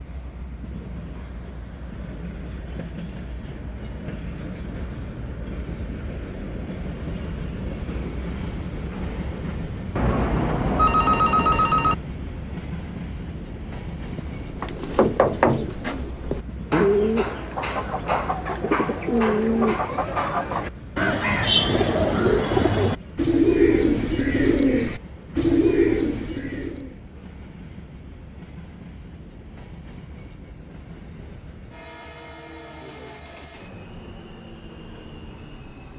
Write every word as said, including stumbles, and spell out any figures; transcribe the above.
(no speech)